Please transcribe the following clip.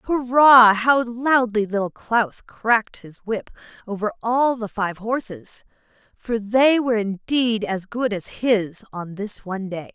Hurrah! How loudly little Klaus cracked his whip over all the 5 horses, for they were indeed as good as his on this one day.